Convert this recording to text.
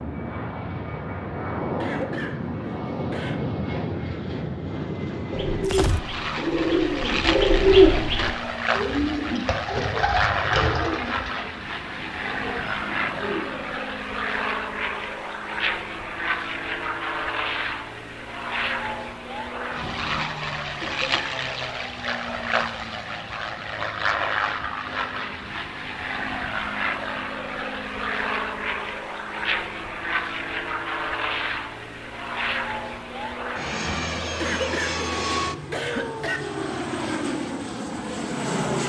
(no speech)